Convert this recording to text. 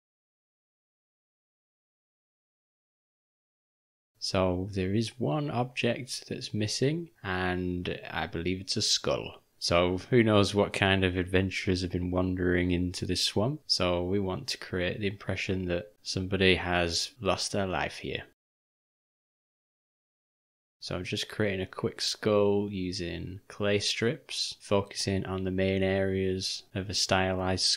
So there is one object that's missing, and I believe it's a skull. So who knows what kind of adventurers have been wandering into this swamp. So we want to create the impression that somebody has lost their life here. So I'm just creating a quick skull using clay strips, focusing on the main areas of a stylized